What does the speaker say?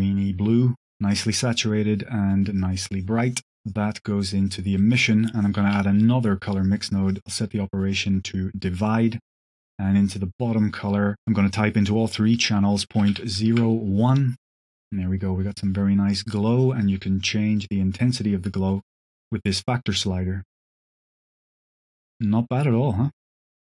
greeny blue, nicely saturated and nicely bright. That goes into the emission, and I'm going to add another color mix node. I'll set the operation to divide, and into the bottom color, I'm going to type into all three channels 0.01. And there we go. We got some very nice glow, and you can change the intensity of the glow with this factor slider. Not bad at all, huh?